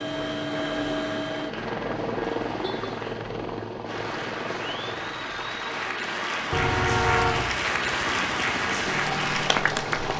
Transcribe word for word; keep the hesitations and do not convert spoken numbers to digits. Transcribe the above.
(no speech)